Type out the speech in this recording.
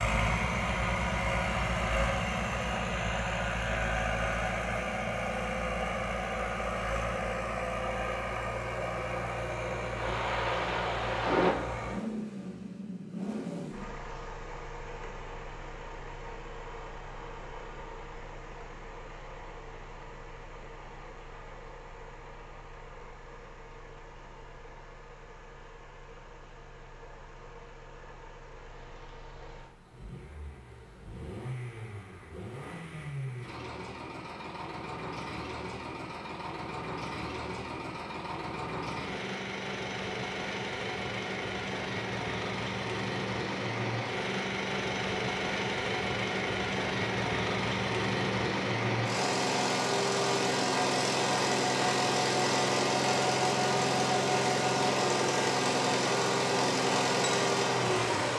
(no speech)